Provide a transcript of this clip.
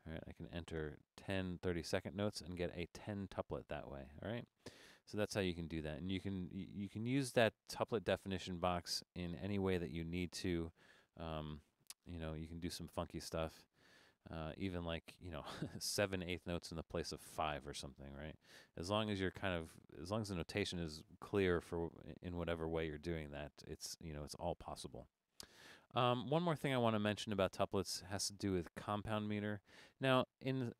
All right, I can enter 10 30-second notes and get a 10 tuplet that way. All right, so that's how you can do that, and you can use that tuplet definition box in any way that you need to. You know, you can do some funky stuff, even like, you know, 7/8 notes in the place of 5 or something, right? As long as you're as long as the notation is clear in whatever way you're doing that, it's, you know, it's all possible. One more thing I want to mention about tuplets has to do with compound meter. Now, in